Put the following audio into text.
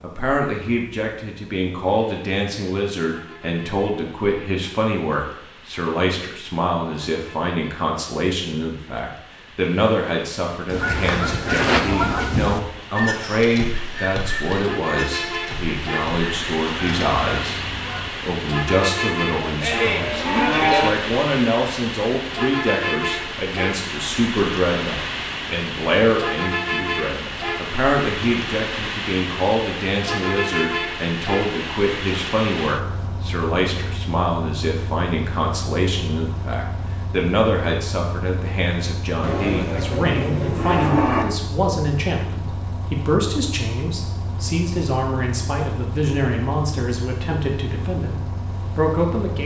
Apparently he objected to being called a dancing lizard and told to quit his funny work. Sir Leicester smiled as if finding consolation in the fact that another had suffered at the hands of Deputy. "No, I'm afraid that's what it was," he acknowledged Dorothy's eyes opened just a little in surprise. "It's like one of Nelson's old three-deckers against a super dreadnought, and Blair aimed the dreadnought. Apparently he objected to being called a dancing lizard and told to quit his funny work." Sir Leicester smiled as if finding consolation in the fact that another had suffered at the hands of John Dee. His ring, finding that this was an enchantment, he burst his chains, seized his armor in spite of the visionary monsters who attempted to defend him, broke open the gate